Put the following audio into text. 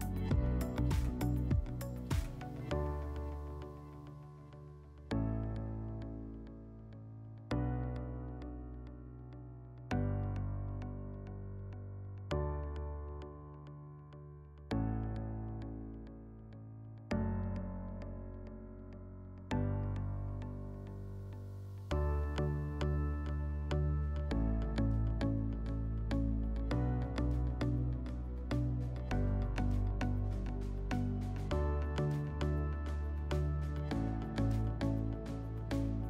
(no speech)